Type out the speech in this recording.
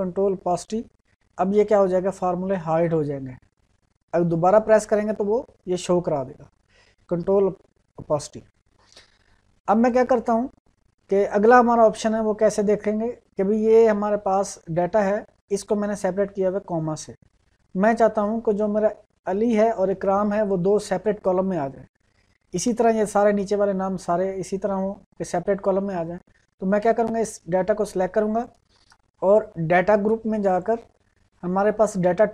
Control positive. अब ये क्या हो जाएगा, फार्मूले हाइड हो जाएंगे। अगर दोबारा प्रेस करेंगे तो वो ये शो करा देगा, कंट्रोल पॉजिटिव। अब मैं क्या करता हूँ कि अगला हमारा ऑप्शन है वो कैसे देखेंगे कि भाई ये हमारे पास डाटा है, इसको मैंने सेपरेट किया हुआ कॉमा से। मैं चाहता हूँ कि जो मेरा अली है और इकराम है वो 2 सेपरेट कॉलम में आ जाए। इसी तरह ये सारे नीचे वाले नाम सारे इसी तरह हो कि सेपरेट कॉलम में आ जाए। तो मैं क्या करूँगा, इस डाटा को सिलेक्ट करूँगा और डाटा ग्रुप में जाकर हमारे पास डाटा